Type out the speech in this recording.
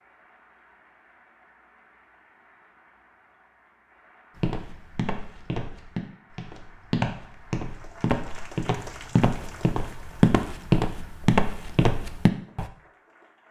(no speech)